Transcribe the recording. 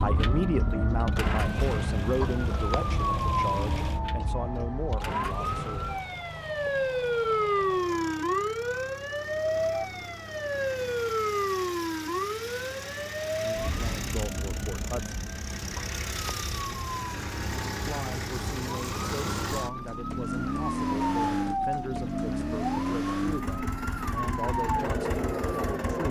I immediately mounted my horse and rode in the direction of the charge, and saw no more of the officer. Flies were seemingly so strong that it was impossible for the defenders of Vicksburg to break through them, and although Johnson